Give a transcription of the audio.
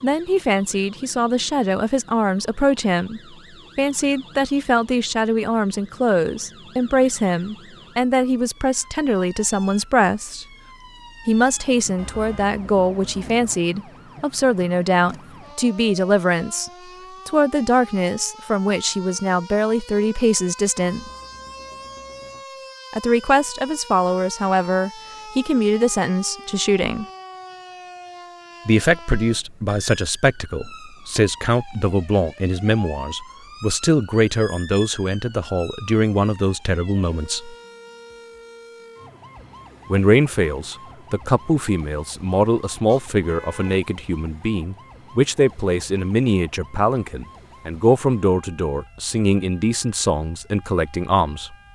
Then he fancied he saw the shadow of his arms approach him, fancied that he felt these shadowy arms enclose, embrace him, and that he was pressed tenderly to someone's breast. He must hasten toward that goal which he fancied, absurdly no doubt, to be deliverance, toward the darkness from which he was now barely 30 paces distant. At the request of his followers, however, he commuted the sentence to shooting. The effect produced by such a spectacle, says Count de Vaublanc in his memoirs, was still greater on those who entered the hall during one of those terrible moments. When rain fails, the Kapu females model a small figure of a naked human being, which they place in a miniature palanquin and go from door to door singing indecent songs and collecting alms.